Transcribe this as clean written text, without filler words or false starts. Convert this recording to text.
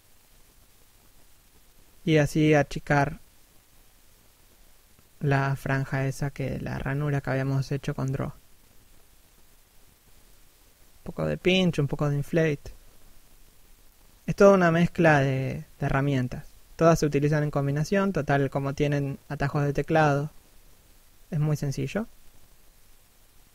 Y así achicar la franja esa, la ranura que habíamos hecho con Draw. Un poco de pinch, un poco de inflate. Es toda una mezcla de herramientas. Todas se utilizan en combinación. Total, como tienen atajos de teclado, es muy sencillo.